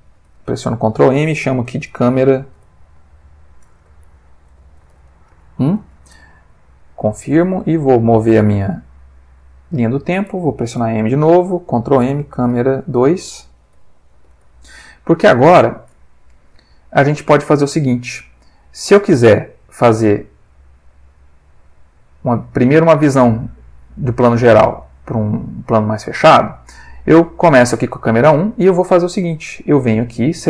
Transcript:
Pressiono Ctrl M, chamo aqui de câmera 1. Confirmo e vou mover a minha linha do tempo. Vou pressionar M de novo, Ctrl M, câmera 2. Porque agora a gente pode fazer o seguinte. Se eu quiser fazer primeiro uma visão do plano geral para um plano mais fechado, eu começo aqui com a câmera 1 e eu vou fazer o seguinte. Eu venho aqui,